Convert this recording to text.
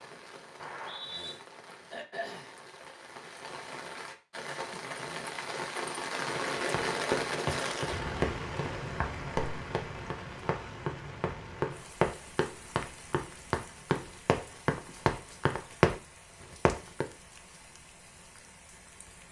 (no speech)